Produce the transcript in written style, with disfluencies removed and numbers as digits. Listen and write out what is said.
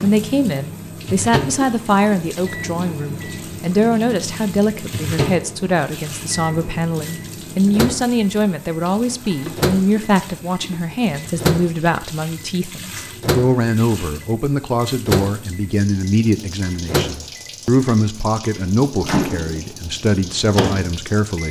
When they came in, they sat beside the fire in the oak drawing-room, and Darrow noticed how delicately her head stood out against the somber paneling, and mused on the enjoyment there would always be in the mere fact of watching her hands as they moved about among the tea things. The girl ran over, opened the closet door, and began an immediate examination. Drew from his pocket a notebook he carried and studied several items carefully.